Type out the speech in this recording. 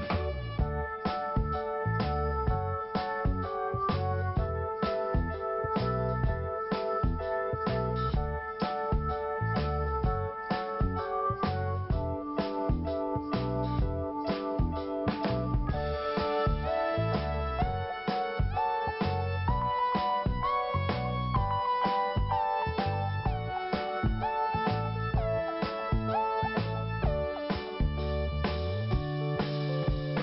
(no speech)